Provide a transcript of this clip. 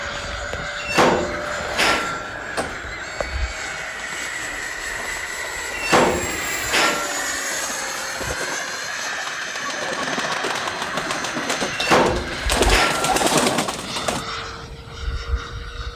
(no speech)